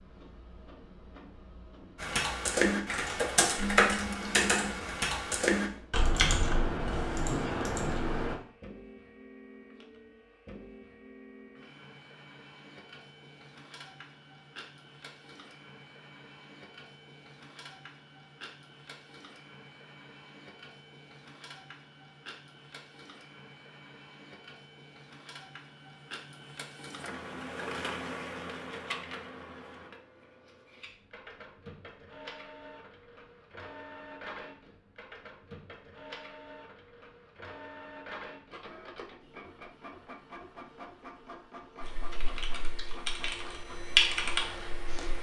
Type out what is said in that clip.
(no speech)